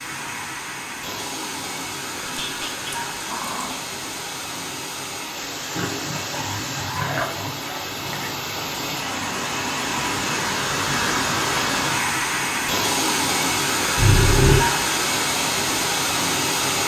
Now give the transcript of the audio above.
(no speech)